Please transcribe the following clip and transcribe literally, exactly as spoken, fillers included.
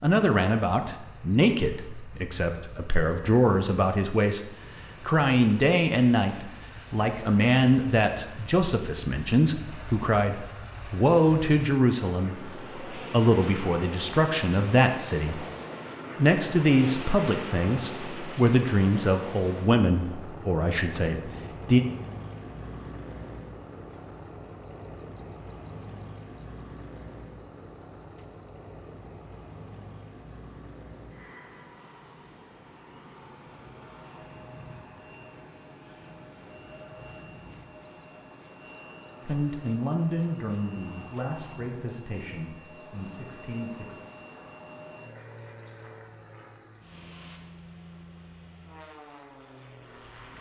Another ran about naked, except a pair of drawers about his waist, crying day and night, like a man that Josephus mentions, who cried, "Woe to Jerusalem," a little before the destruction of that city. Next to these public things were the dreams of old women, or I should say, the in London during the last great visitation in sixteen sixty.